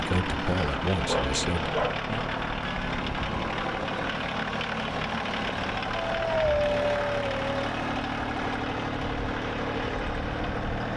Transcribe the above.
going to Paul at once, and I said,